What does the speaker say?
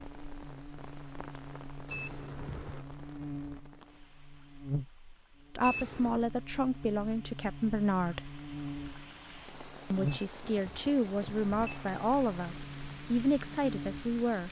Up a small leather trunk belonging to Captain Bernard, which he steered to, was remarked by all of us, even excited as we were.